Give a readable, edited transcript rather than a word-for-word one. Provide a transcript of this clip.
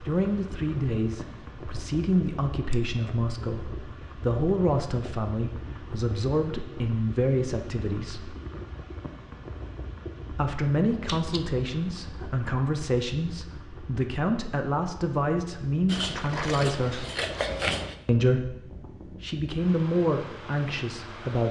During the 3 days preceding the occupation of Moscow, the whole Rostov family was absorbed in various activities. After many consultations and conversations, the Count at last devised means to tranquilize her. She became the more anxious about